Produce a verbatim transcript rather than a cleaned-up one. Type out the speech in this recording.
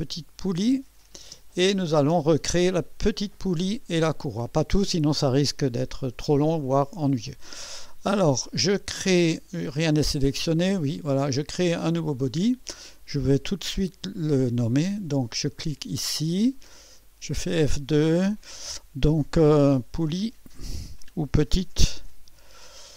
petite poulie et nous allons recréer la petite poulie et la courroie. Pas tout, sinon ça risque d'être trop long, voire ennuyeux. Alors, je crée, rien n'est sélectionné, oui, voilà, je crée un nouveau body. Je vais tout de suite le nommer, donc je clique ici, je fais F deux, donc euh, poulie ou petite